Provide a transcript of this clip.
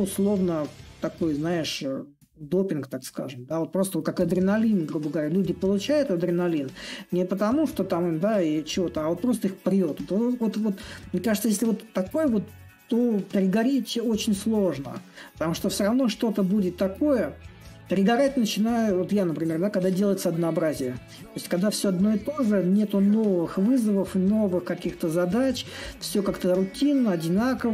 условно такой, знаешь, допинг, так скажем, да, вот просто как адреналин, грубо говоря. Люди получают адреналин не потому, что там, да, и чего-то, а вот просто их прет. Вот, мне кажется, если вот такой вот, то перегореть очень сложно, потому что все равно что-то будет такое. Перегорать начинаю, вот я, например, да, когда делается однообразие. То есть, когда все одно и то же, нету новых вызовов, новых каких-то задач, все как-то рутинно, одинаково.